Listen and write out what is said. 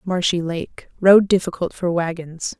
Marshy Lake. Road difficult for wagons.